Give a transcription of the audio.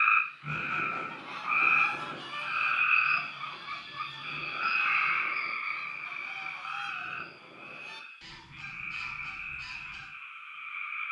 (no speech)